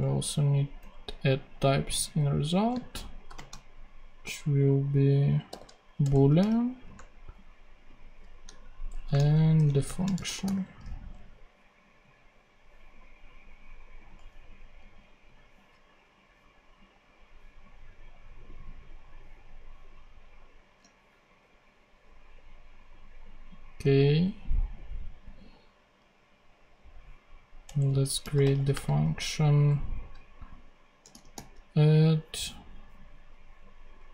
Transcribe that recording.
We also need to add types in result, which will be boolean and the function. Okay, let's create the function add